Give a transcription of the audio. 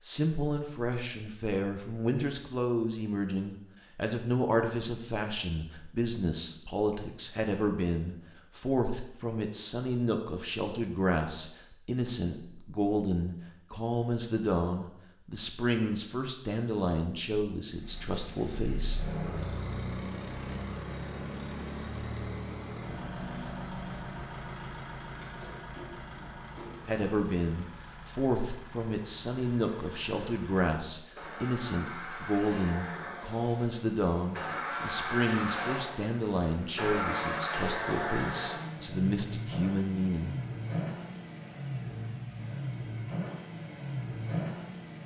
simple and fresh and fair, from winter's clothes emerging, as if no artifice of fashion, business, politics had ever been, forth from its sunny nook of sheltered grass, innocent, golden, calm as the dawn, the spring's first dandelion chose its trustful face. Had ever been, forth from its sunny nook of sheltered grass, innocent, golden, calm as the dawn, the spring's first dandelion chose its trustful face to the mystic human meaning.